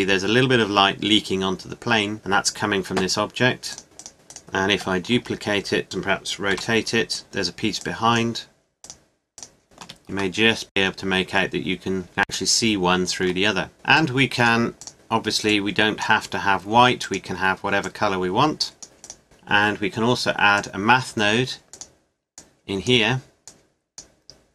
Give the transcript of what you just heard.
There's a little bit of light leaking onto the plane, and that's coming from this object. And if I duplicate it and perhaps rotate it, there's a piece behind. You may just be able to make out that you can actually see one through the other. And we can, obviously we don't have to have white, we can have whatever colour we want. And we can also add a math node in here.